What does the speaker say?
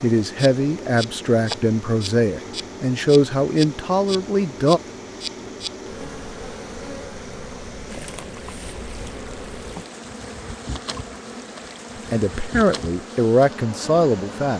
It is heavy, abstract, and prosaic, and shows how intolerably dull. And apparently irreconcilable fact.